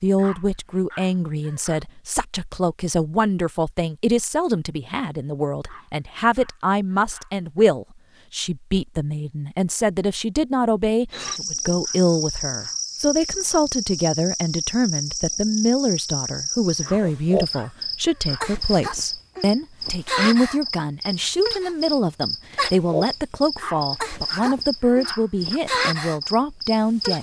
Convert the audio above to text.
The old witch grew angry and said, "Such a cloak is a wonderful thing. It is seldom to be had in the world, and have it I must and will." She beat the maiden and said that if she did not obey, it would go ill with her. So they consulted together and determined that the miller's daughter, who was very beautiful, should take her place. Then take aim with your gun and shoot in the middle of them. They will let the cloak fall, but one of the birds will be hit and will drop down dead.